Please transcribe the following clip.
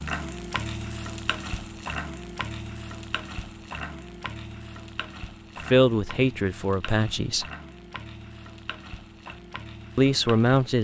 Filled with hatred for Apaches. Police were mounted